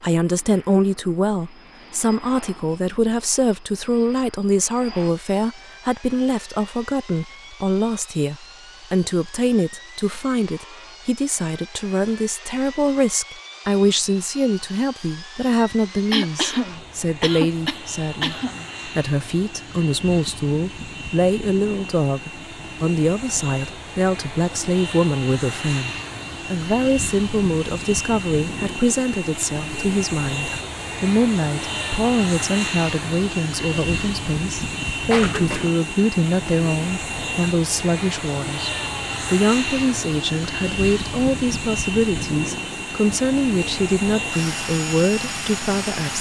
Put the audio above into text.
I understand only too well. Some article that would have served to throw light on this horrible affair had been left or forgotten or lost here, and to obtain it, to find it, he decided to run this terrible risk. I wish sincerely to help thee, but I have not the means, said the lady sadly. At her feet, on a small stool, lay a little dog. On the other side knelt a black slave woman with a fan. A very simple mode of discovery had presented itself to his mind. The moonlight, pouring its unclouded radiance over open space, bathed you through a beauty not their own on those sluggish waters. The young police agent had weighed all these possibilities, concerning which he did not breathe a word to Father Absinthe.